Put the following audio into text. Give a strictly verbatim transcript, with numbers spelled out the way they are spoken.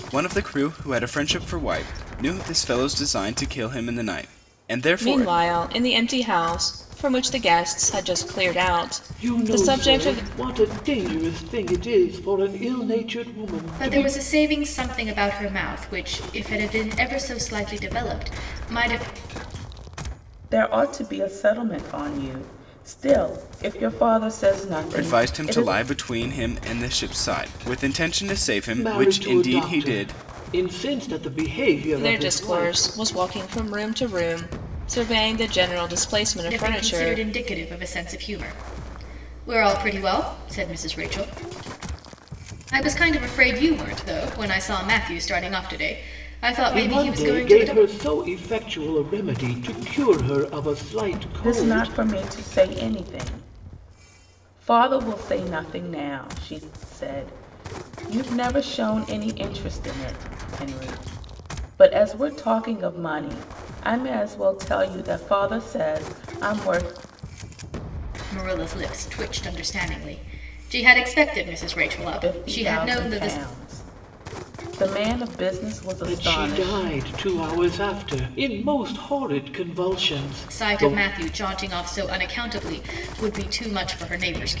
One of the crew, who had a friendship for White, knew of this fellow's design to kill him in the night, and therefore... Meanwhile, in the empty house, from which the guests had just cleared out, you know, the subject sir, of... what a dangerous thing it is for an ill-natured woman But there be... was a saving something about her mouth, which, if it had been ever so slightly developed, might have... There ought to be a settlement on you. Still, if your father says nothing... advised him to is... lie between him and the ship's side, with intention to save him, Married which indeed he did. Incensed at the behavior Their of discourse wife. was walking from room to room, surveying the general displacement of furniture. Considered indicative of a sense of humor. We're all pretty well, said Missus Rachel. I was kind of afraid you weren't, though, when I saw Matthew starting off today. I thought maybe he was going to... gave her so effectual a remedy to cure her of a slight cold. It's not for me to say anything. Father will say nothing now, she said. You've never shown any interest in it, Henry. But as we're talking of money, I may as well tell you that Father says I'm worth... Marilla's lips twitched understandingly. She had expected Missus Rachel up. She had known that this... The man of business was astonished. But she died two hours after, in most horrid convulsions. Sight of Matthew jaunting off so unaccountably would be too much for her neighbor's